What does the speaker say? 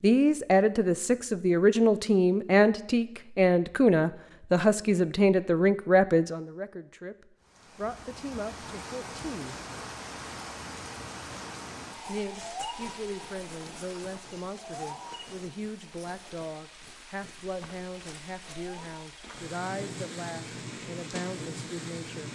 These, added to the 6 of the original team and Teak and Kuna the Huskies obtained at the Rink Rapids on the record trip, brought the team up to 14. Nig, equally friendly, though less demonstrative, was a huge black dog, half bloodhound and half deerhound, with eyes that laughed and a boundless good nature.